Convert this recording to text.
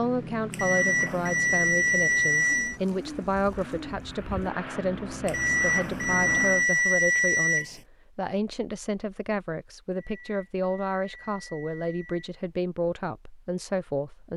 A long account followed of the bride's family connections, in which the biographer touched upon the accidental sex that had deprived her of the hereditary honours, the ancient descent of the Gavericks, with a picture of the old Irish castle where Lady Bridget had been brought up, and so forth,